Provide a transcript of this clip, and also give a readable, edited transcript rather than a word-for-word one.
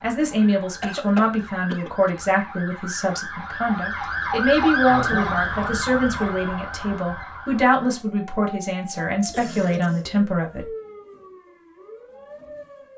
As this amiable speech will not be found to accord exactly with his subsequent conduct, it may be well to remark that the servants were waiting at table, who doubtless would report his answer, and speculate on the temper of it.